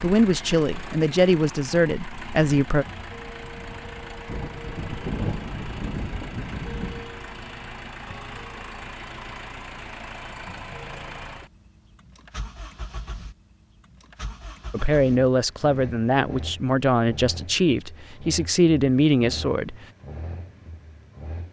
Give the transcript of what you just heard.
The wind was chilly, and the jetty was deserted as he approached. Perry, no less clever than that which Mordaunt had just achieved, he succeeded in meeting his sword.